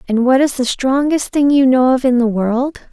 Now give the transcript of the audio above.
And what is the strongest thing you know of in the world?